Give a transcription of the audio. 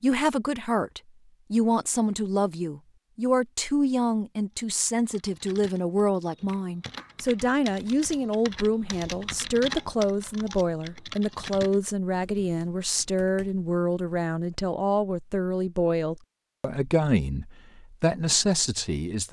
You have a good heart. You want someone to love you. You are too young and too sensitive to live in a world like mine. So Dinah, using an old broom handle, stirred the clothes in the boiler, and the clothes in Raggedy Ann were stirred and whirled around until all were thoroughly boiled. Again, that necessity is